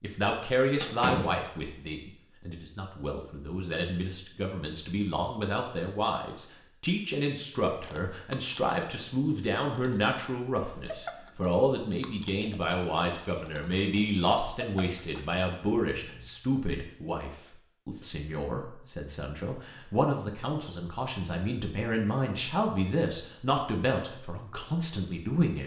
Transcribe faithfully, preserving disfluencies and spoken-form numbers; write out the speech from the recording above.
If thou carriest thy wife with thee, and it is not well for those that administer governments to be long without their wives, teach and instruct her, and strive to smooth down her natural roughness; for all that may be gained by a wise governor may be lost and wasted by a boorish, stupid wife." "Señor," said Sancho, "one of the counsels and cautions I mean to bear in mind shall be this, not to belch, for I'm constantly doing it."